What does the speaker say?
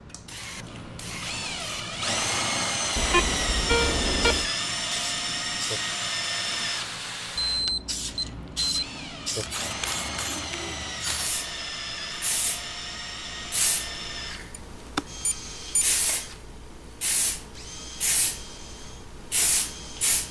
(no speech)